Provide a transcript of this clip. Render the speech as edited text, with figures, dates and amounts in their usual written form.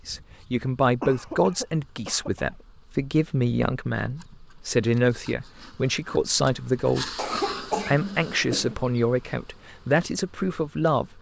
You can buy both gods and geese with them." "Forgive me, young man," said OEnothea, when she caught sight of the gold. "I am anxious upon your account. That is a proof of love